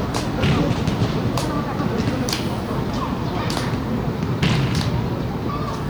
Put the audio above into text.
(no speech)